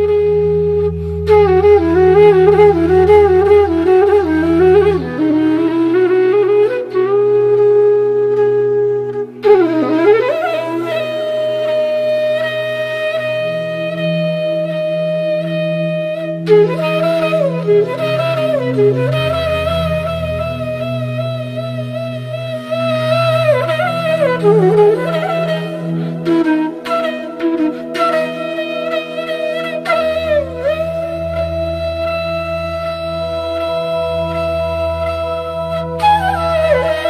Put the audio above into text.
(no speech)